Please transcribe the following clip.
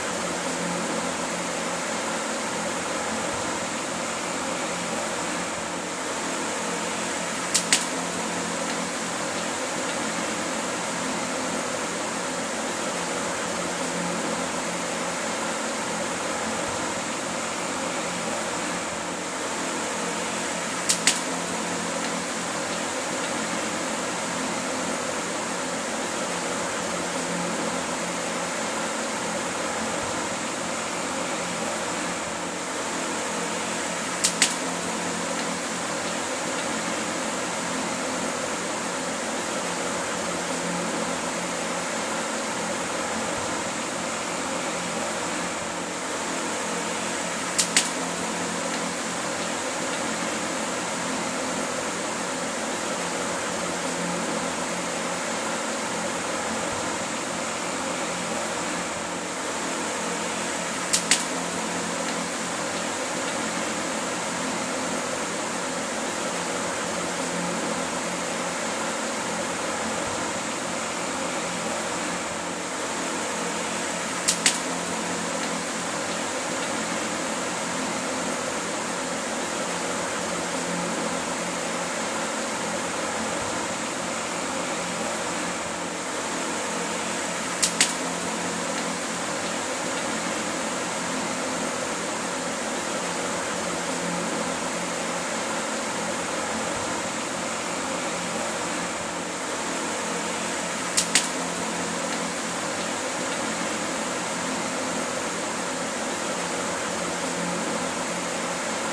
(no speech)